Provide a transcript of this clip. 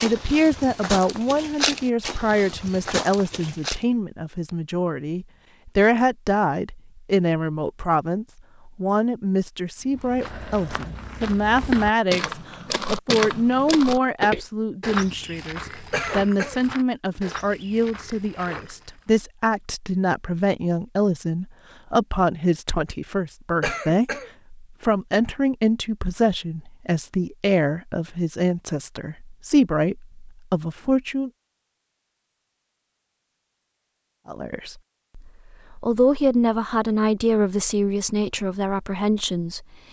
It appears that about 100 years prior to Mr. Ellison's attainment of his majority, there had died, in a remote province, one Mr. Sebright Ellison. The mathematics afford no more absolute demonstrators than the sentiment of his art yields to the artist. This act did not prevent young Ellison, upon his 21st birthday, from entering into possession, as the heir of his ancestor, Sebright, of a fortune of $1,000. Although he had never had an idea of the serious nature of their apprehensions,